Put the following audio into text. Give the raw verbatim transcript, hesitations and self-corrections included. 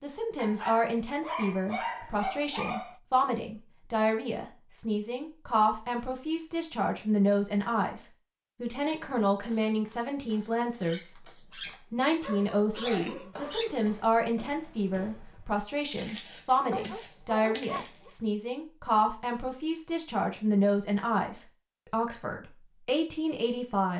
The symptoms are intense fever, prostration, vomiting, diarrhea, sneezing, cough, and profuse discharge from the nose and eyes. Lieutenant Colonel commanding seventeenth Lancers. nineteen oh three. The symptoms are intense fever, prostration, vomiting, diarrhea, sneezing, cough, and profuse discharge from the nose and eyes. Oxford. eighteen eighty-five.